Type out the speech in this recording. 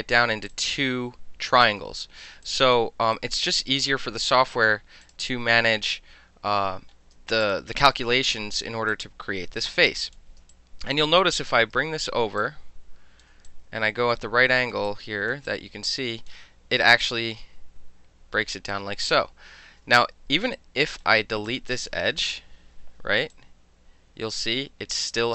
down into two triangles. So it's just easier for the software to manage the calculations in order to create this face. And you'll notice if I bring this over and I go at the right angle here, that you can see it actually breaks it down like so. Now even if I delete this edge, right, you'll see it still